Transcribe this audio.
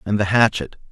and the hatchet.